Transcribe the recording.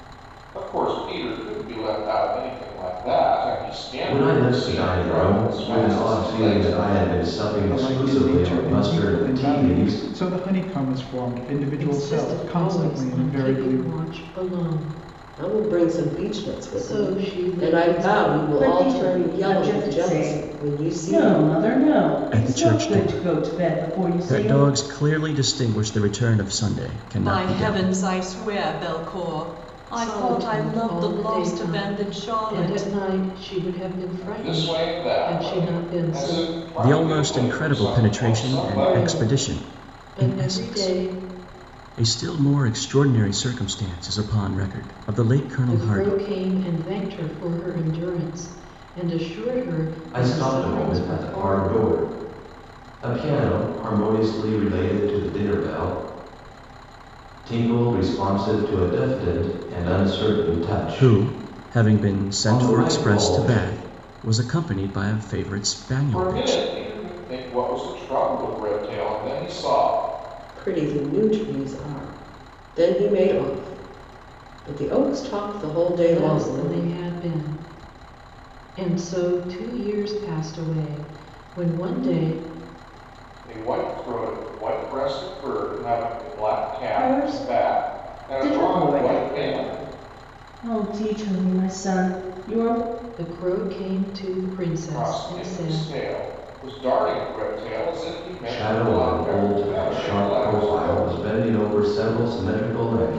Of course, Peter couldn't be left out of anything like that. When I left the dining room, with an odd feeling that I had been supping exclusively on mustard and TVs. So the honeycomb has formed individual cells constantly and invariably. I will bring some beech nuts with me, and I vow you will all turn yellow with jealousy when you see them. No, Mother, no. At the church door, to go to bed before you their dogs clearly distinguished the return of Sunday. By heavens, I swear, Belcour, I thought I loved the lost, abandoned Charlotte. And at night, she would have been frightened, had she not been so. The almost incredible penetration and expedition. In essence, a still more extraordinary circumstance is upon record of the late Colonel Hardy. The crow came and thanked her for her endurance, and assured her. I stopped a moment at the parlor door. A piano, harmoniously related to the dinner bell, tinkled responsive to a definite and uncertain touch. Who, having been sent for express to Bath, was accompanied by a favorite spaniel bitch. For a minute, he didn't think what was the trouble with Redtail, and then he saw. Pretty the new trees are. Then he made off. But the oaks talked the whole day long. Less than they had been. And so 2 years passed away, when one day a white-throated, white-breasted bird having a black cap on its back and a long white band. Oh, teach me, my son. The crow came to the princess and said, was darting at Redtail as if he meant shadow of an old, sharp profile was bending over several symmetrical legs.